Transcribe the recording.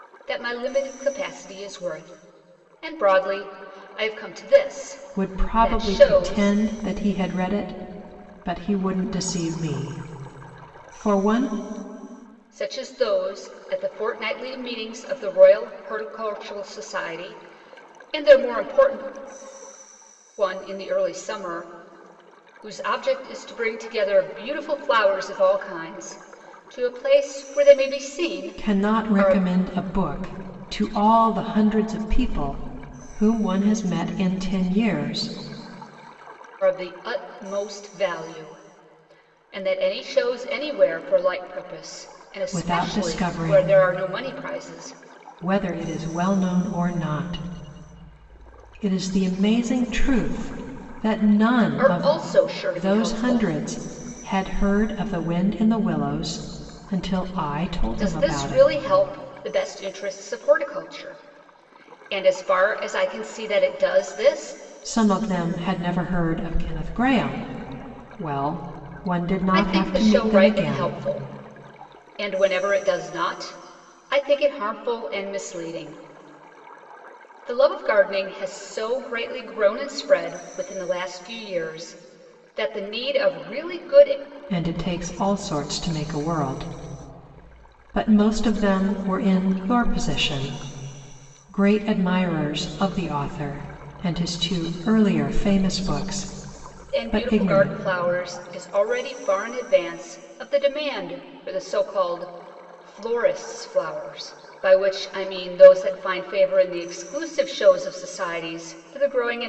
that my limited capacity is worth, and broadly I have come to this. Would probably pretend that he had read it, but he wouldn't deceive me. For one, such as those at the fortnightly meetings of the Royal Horticultural Society, and their more important one in the early summer, whose object is to bring together beautiful flowers of all kinds to a place where they may be seen, cannot recommend a book to all the hundreds of people whom one has met in 10 years, are of the utmost value, and that any shows anywhere for like purpose, and especially where there are no money prizes, whether it is well known or not. It is the amazing truth that none of those hundreds had heard of The Wind in the Willows until I told them about it. Does this really help the best interests of horticulture? And as far as I can see that it does this, some of them had never heard of Kenneth Grahame. Well, one did not have to meet them again. I think the show right and helpful. And whenever it does not, I think it harmful and misleading. The love of gardening has so greatly grown and spread within the last few years that the need of really good... And it takes all sorts to make a world. But most of them were in your position, great admirers of the author and his 2 earlier famous books, and but beautiful garden flowers is already far in advance of the demand for the so-called florists' flowers, by which I mean those that find favor in the exclusive shows of societies for the growing and